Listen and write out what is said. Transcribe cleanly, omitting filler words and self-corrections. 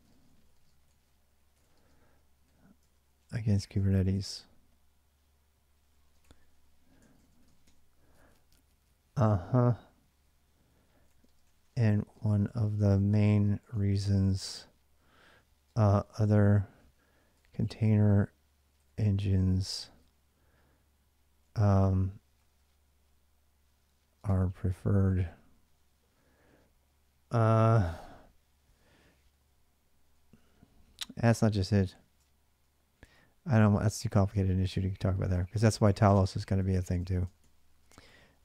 against Kubernetes. And one of the main reasons other container engines are preferred that's not just it. I don't. That's too complicated an issue to talk about there, because that's why Talos is going to be a thing too.